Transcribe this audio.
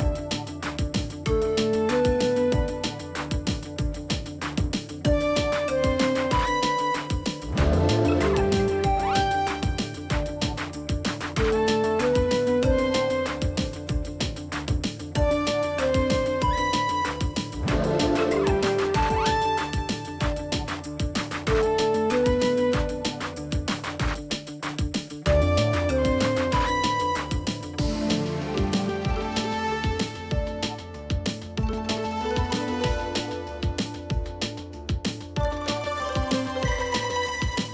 (no speech)